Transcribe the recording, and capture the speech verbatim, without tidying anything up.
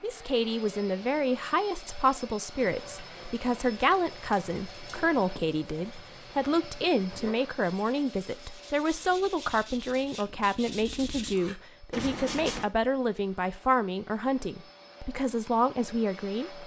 Miss Katy was in the very highest possible spirits because her gallant cousin, Colonel Katydid, had looked in to make her a morning visit. There was so little carpentering or cabinet making to do that he could make a better living by farming or hunting, because as long as we are green